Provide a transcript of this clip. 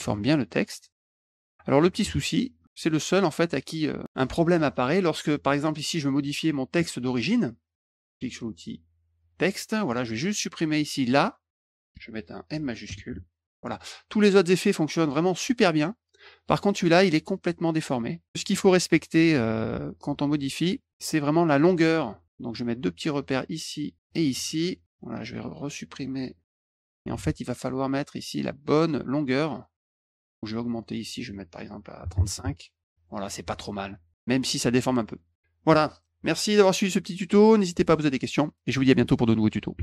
forme bien le texte. Alors le petit souci, c'est le seul en fait à qui un problème apparaît lorsque, par exemple ici, je veux modifier mon texte d'origine. Je clique sur l'outil texte, voilà, je vais juste supprimer ici là, je vais mettre un M majuscule. Voilà, tous les autres effets fonctionnent vraiment super bien. Par contre, celui-là, il est complètement déformé. Ce qu'il faut respecter quand on modifie, c'est vraiment la longueur. Donc je vais mettre deux petits repères ici et ici. Voilà, je vais resupprimer. Et en fait, il va falloir mettre ici la bonne longueur. Je vais augmenter ici, je vais mettre par exemple à 35. Voilà, c'est pas trop mal, même si ça déforme un peu. Voilà, merci d'avoir suivi ce petit tuto. N'hésitez pas à poser des questions, et je vous dis à bientôt pour de nouveaux tutos.